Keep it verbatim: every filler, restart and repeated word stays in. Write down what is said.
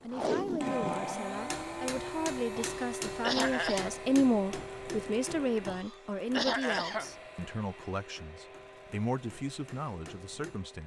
And if I were you, Marcella, I would hardly discuss the family affairs anymore with Mister Rayburn or anybody else. Internal collections, a more diffusive knowledge of the circumstances.